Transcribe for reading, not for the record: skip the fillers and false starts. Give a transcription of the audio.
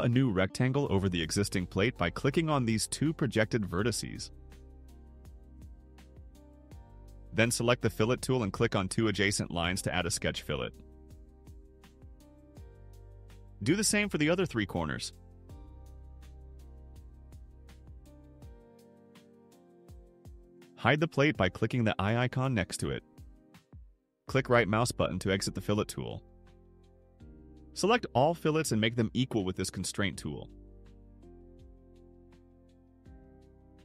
a new rectangle over the existing plate by clicking on these two projected vertices. Then select the fillet tool and click on two adjacent lines to add a sketch fillet. Do the same for the other three corners. Hide the plate by clicking the eye icon next to it. Click right mouse button to exit the fillet tool. Select all fillets and make them equal with this constraint tool.